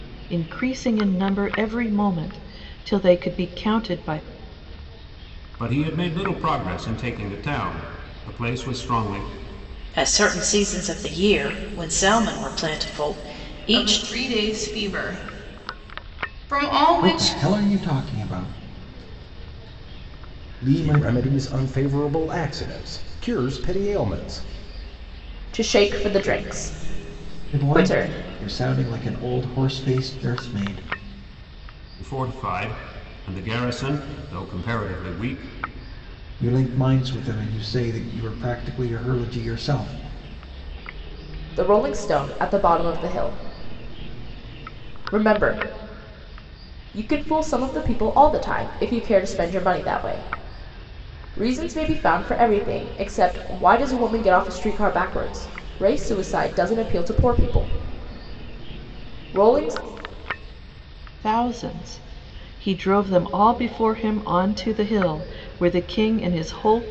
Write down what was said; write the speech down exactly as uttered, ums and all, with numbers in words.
increasing in number every moment till they could be counted by. But he had made little progress in taking the town. The place was strongly. At certain seasons of the year, when salmon were plentiful, each three days fever. From all which... What the hell are you talking about? He remedies unfavorable accidents, cures petty ailments. To shake for the drinks. Quitter. You're sounding like an old horse-faced nursemaid. Fortified, and the garrison, though comparatively weak. You link minds with them and you say that you are practically a Herligy yourself. The rolling stone at the bottom of the hill. Remember, you can fool some of the people all the time if you care to spend your money that way. Reasons may be found for everything, except why does a woman get off a streetcar backwards? Race suicide doesn't appeal to poor people. Rolling thousands. He drove them all before him onto the hill, where the king and his whole